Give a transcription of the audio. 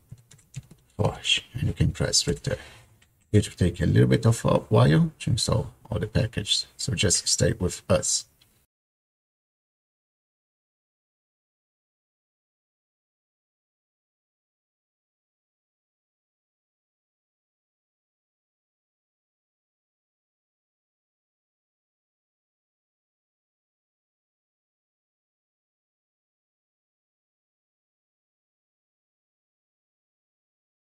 wash, and you can press return. It will take a little bit of a while to install all the packages, so just stay with us.